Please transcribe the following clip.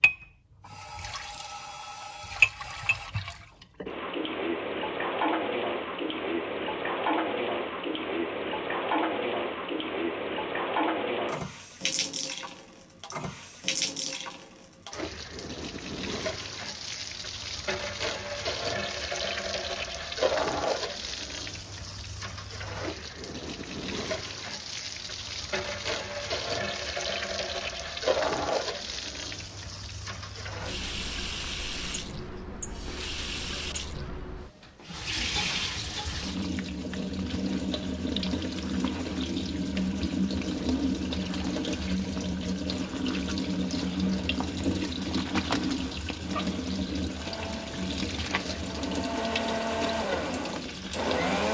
(no speech)